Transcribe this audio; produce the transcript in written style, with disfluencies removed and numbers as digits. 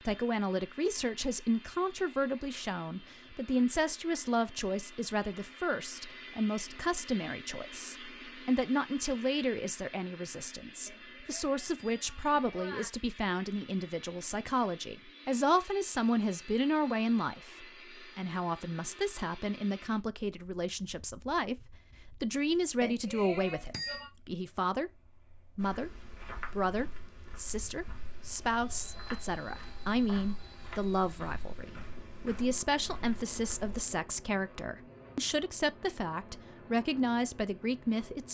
Psychoanalytic research has incontrovertibly shown that the incestuous love choice is rather the first and most customary choice, and that not until later is there any resistance, the source of which probably is to be found in the individual psychology. As often as someone has been in our way in life, and how often must this happen in the complicated relationships of life, the dream is ready to do away with him, be he father, mother, brother, sister, spouse, etc. I mean, the love rivalry, with the especial emphasis of the sex character. One should accept the fact, recognized by the Greek myth itself,